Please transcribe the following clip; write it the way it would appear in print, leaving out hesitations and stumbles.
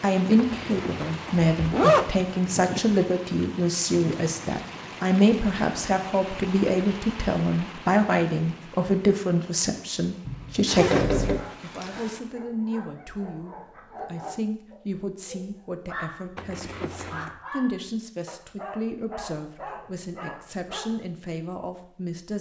I am incapable, madam, of taking such a liberty with you as that. I may perhaps have hoped to be able to tell him, by writing, of a different reception. She checked us. If I was a little nearer to you, I think you would see what the effort has cost me. Conditions were strictly observed, with an exception in favor of Mr.